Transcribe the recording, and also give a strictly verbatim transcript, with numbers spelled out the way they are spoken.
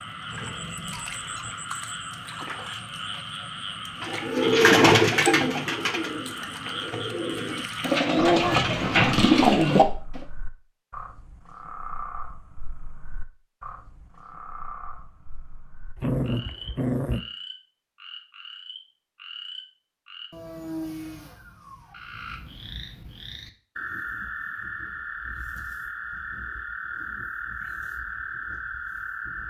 (no speech)